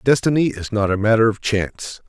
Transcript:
Destiny is not a matter of chance.